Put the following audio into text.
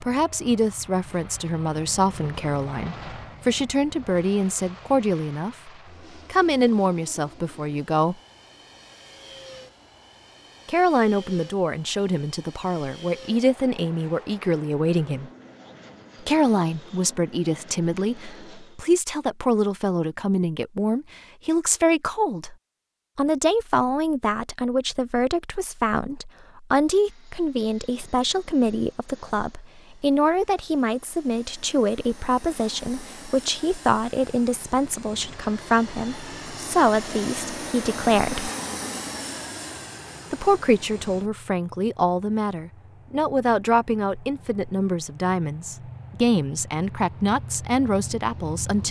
Perhaps Edith's reference to her mother softened Caroline, for she turned to Bertie and said cordially enough, "Come in and warm yourself before you go." Caroline opened the door and showed him into the parlor, where Edith and Amy were eagerly awaiting him. "Caroline," whispered Edith timidly, "please tell that poor little fellow to come in and get warm. He looks very cold." On the day following that on which the verdict was found, Undie convened a special committee of the club in order that he might submit to it a proposition which he thought it indispensable should come from him. So, at least, he declared. The poor creature told her frankly all the matter, not without dropping out infinite numbers of diamonds, games, and cracked nuts and roasted apples until